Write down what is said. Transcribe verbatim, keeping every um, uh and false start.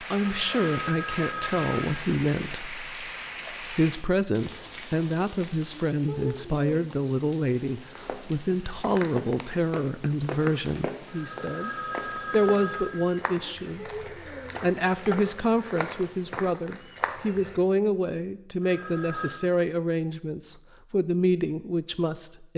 I'm sure I can't tell what he meant. His presence and that of his friend inspired the little lady with intolerable terror and aversion. He said there was but one issue, and after his conference with his brother, he was going away to make the necessary arrangements for the meeting which must